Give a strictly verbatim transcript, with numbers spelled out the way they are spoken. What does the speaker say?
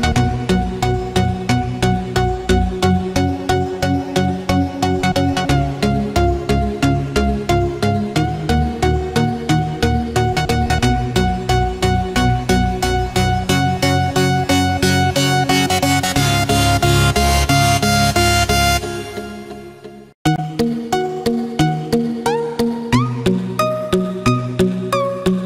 (no speech)